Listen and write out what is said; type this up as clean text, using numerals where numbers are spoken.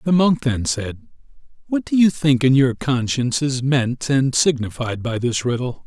The monk then said, "What do you think in your conscience is meant and signified by this riddle?"